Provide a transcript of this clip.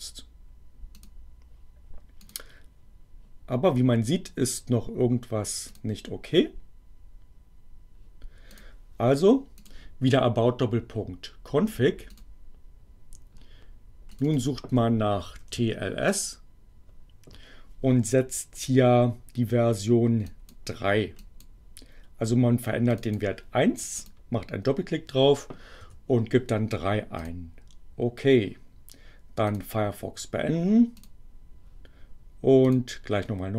Aber wie man sieht, ist noch irgendwas nicht okay. Also wieder about:config. Nun sucht man nach TLS und setzt hier die Version 3. Also man verändert den Wert 1, macht einen Doppelklick drauf und gibt dann 3 ein. Okay, dann Firefox beenden und gleich nochmal